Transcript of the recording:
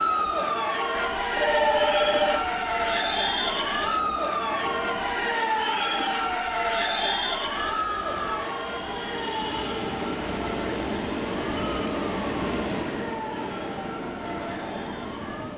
(no speech)